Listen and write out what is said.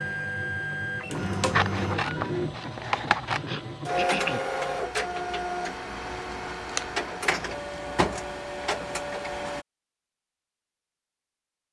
(no speech)